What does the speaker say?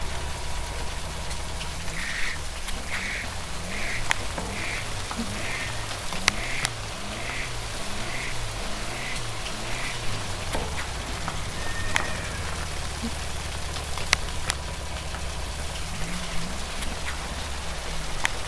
(no speech)